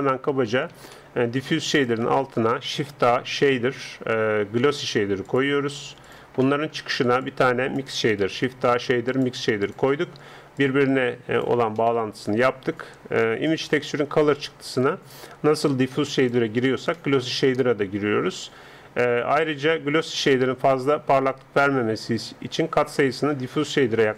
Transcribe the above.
Hemen kabaca diffuse shader'ın altına Shift A shader, glossy shader'ı koyuyoruz. Bunların çıkışına bir tane mix shader, Shift A shader, mix shader koyduk. Birbirine olan bağlantısını yaptık. Image texture'ın color çıktısına nasıl diffuse shader'a giriyorsak glossy shader'a da giriyoruz. Ayrıca glossy shader'ın fazla parlaklık vermemesi için kat sayısını diffuse shader'a